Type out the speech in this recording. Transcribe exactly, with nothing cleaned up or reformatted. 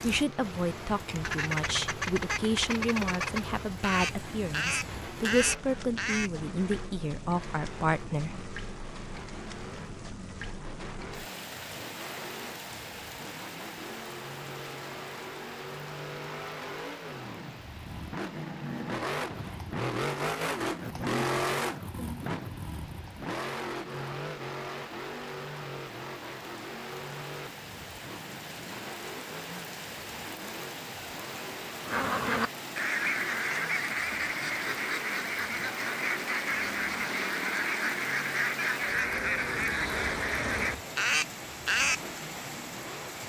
We should avoid talking too much, with occasional remarks and have a bad appearance to whisper continually in the ear of our partner.